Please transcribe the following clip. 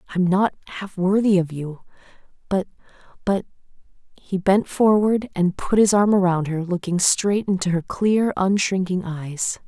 I'm not half worthy of you. But, he bent forward and put his arm around her, looking straight into her clear, unshrinking eyes.